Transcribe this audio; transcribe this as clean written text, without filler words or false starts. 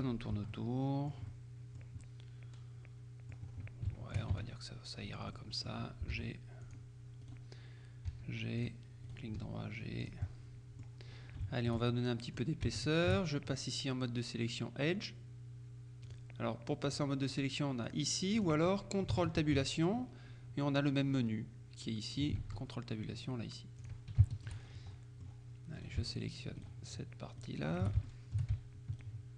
On tourne autour. Ouais, on va dire que ça ira comme ça. G, clic droit, G. Allez, on va donner un petit peu d'épaisseur. Je passe ici en mode de sélection Edge. Alors pour passer en mode de sélection, on a ici ou alors contrôle tabulation et on a le même menu qui est ici, contrôle tabulation là ici. Allez, je sélectionne cette partie là.